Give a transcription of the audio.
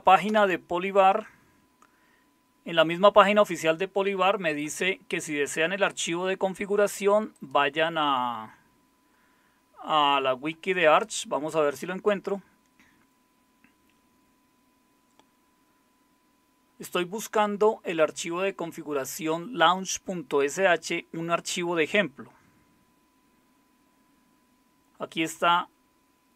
página de Polybar, en la misma página oficial de Polybar me dice que si desean el archivo de configuración vayan a la wiki de Arch. Vamos a ver si lo encuentro. Estoy buscando el archivo de configuración launch.sh, un archivo de ejemplo. Aquí está